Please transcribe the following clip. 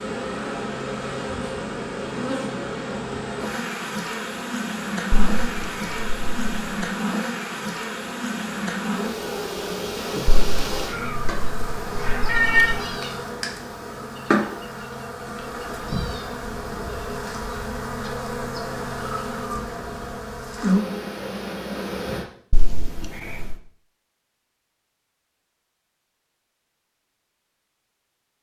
(no speech)